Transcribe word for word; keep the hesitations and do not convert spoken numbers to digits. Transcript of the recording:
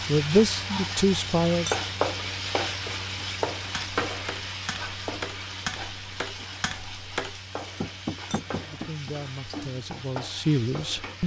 With this the two spirals, I think they are much as it was series.